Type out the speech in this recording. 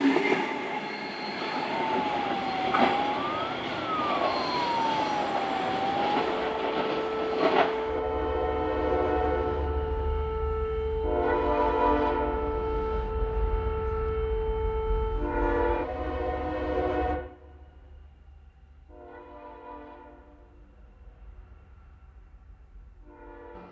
(no speech)